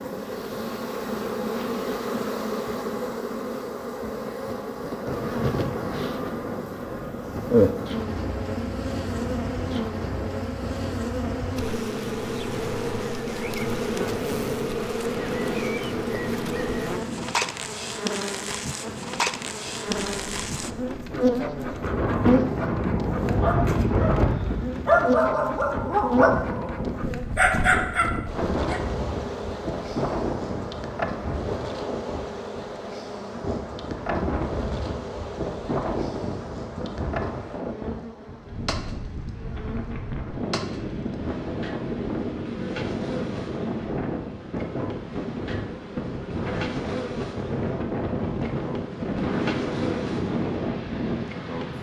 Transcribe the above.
Evet.